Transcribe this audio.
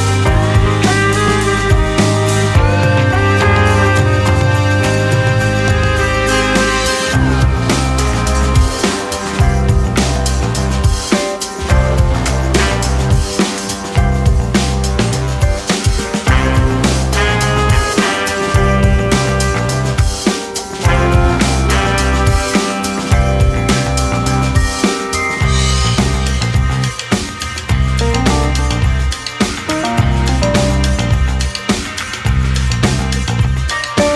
(no speech)